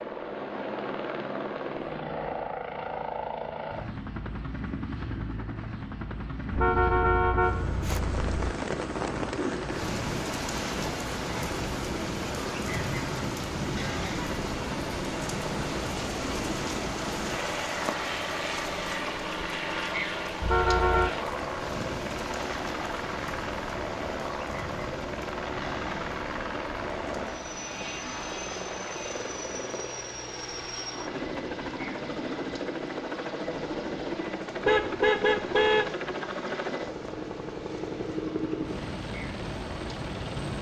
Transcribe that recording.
(no speech)